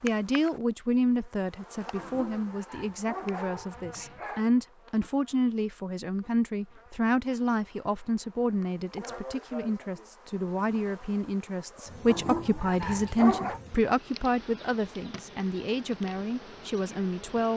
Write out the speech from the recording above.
The ideal which William III had set before him was the exact reverse of this, and, unfortunately for his own country, throughout his life he often subordinated its particular interests to the wider European interests which occupied his attention. Preoccupied with other things, and the age of Mary (she was only 12)